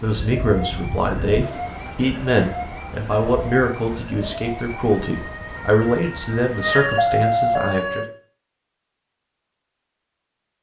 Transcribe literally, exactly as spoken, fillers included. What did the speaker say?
"Those negroes," replied they, "eat men, and by what miracle did you escape their cruelty?" I related to them the circumstances I have just